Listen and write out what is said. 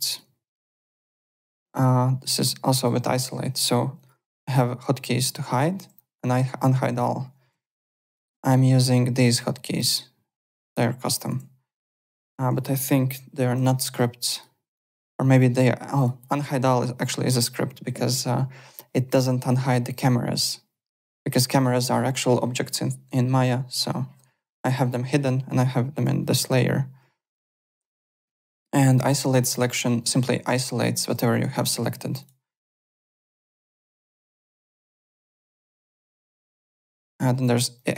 This is also with isolate. So I have hotkeys to hide and I unhide all. I'm using these hotkeys. They're custom. But I think they're not scripts. Or maybe they are. Oh, unhide all actually is a script because it doesn't unhide the cameras. Because cameras are actual objects in Maya. So I have them hidden and I have them in this layer. And isolate selection simply isolates whatever you have selected. And then there's